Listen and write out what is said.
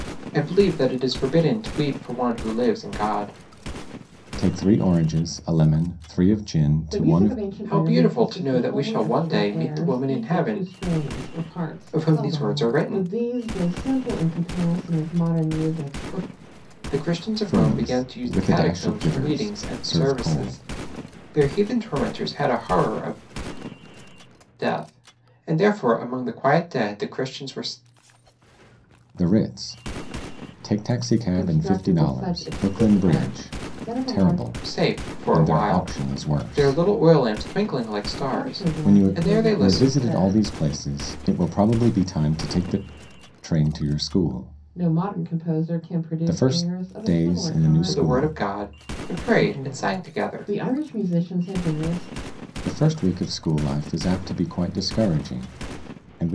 I believe that it is forbidden to weep for one who lives in God. Take 3 oranges, a lemon, 3 of gin, to 1 of... How beautiful to know that we shall one day meet the woman in heaven, of whom these words are written. The Christians of Rome began to use the catacombs for meetings and services. Their heathen tormentors had a horror of death, and therefore among the quiet dead the Christians were... The Ritz. Take taxicab and $50. Brooklyn Bridge. Terrible. Safe for a while. Auction is worse. There are little oil lamps twinkling like stars. When you have visited all these places, it will probably be time to take the train to your school. No modern composer can produce the first days in the new school. The Word of God, we prayed and sang together. The Irish musicians have been raised. The first week of school life is apt to be quite discouraging.